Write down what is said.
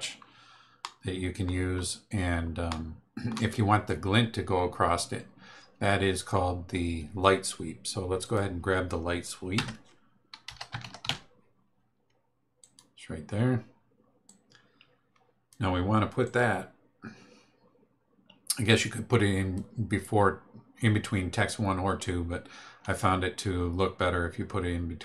that you can use, and if you want the glint to go across it, that is called the light sweep. So let's go ahead and grab the light sweep. It's right there. Now we want to put that, I guess you could put it in between text 1 or 2, but I found it to look better if you put it in between